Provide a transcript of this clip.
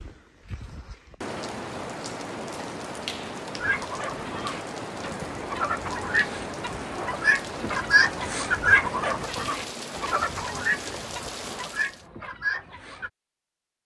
(no speech)